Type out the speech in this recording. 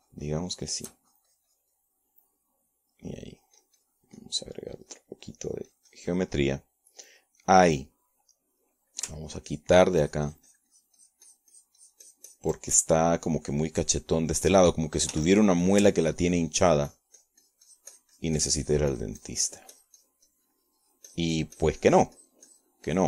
Digamos que sí. Y ahí vamos a agregar otro poquito de geometría. Ahí. Vamos a quitar de acá. Porque está como que muy cachetón de este lado. Como que si tuviera una muela que la tiene hinchada. Y necesita ir al dentista. Y pues que no. Que no.